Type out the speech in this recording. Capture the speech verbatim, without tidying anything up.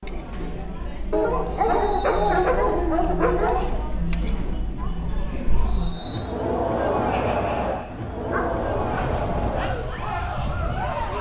(no speech)